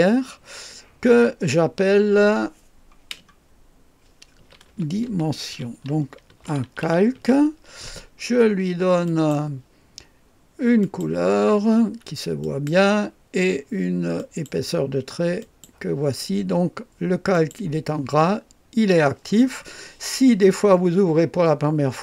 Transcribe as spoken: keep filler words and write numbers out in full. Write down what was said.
que j'appelle dimension. Donc un calque, je lui donne une couleur qui se voit bien et une épaisseur de trait que voici. Donc le calque il est en gras, il est actif. Si des fois vous ouvrez pour la première fois